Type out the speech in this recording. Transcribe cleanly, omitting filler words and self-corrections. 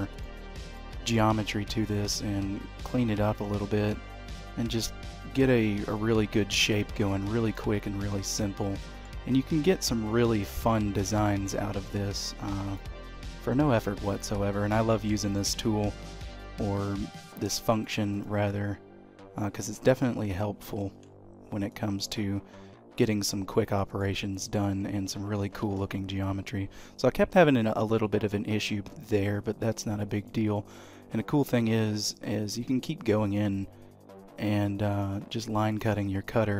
geometry to this and clean it up a little bit and just get a really good shape going really quick and really simple. And you can get some really fun designs out of this for no effort whatsoever. And I love using this tool, or this function rather, because it's definitely helpful when it comes to getting some quick operations done and some really cool looking geometry. So I kept having a little bit of an issue there, but that's not a big deal. And the cool thing is you can keep going in and just line cutting your cutter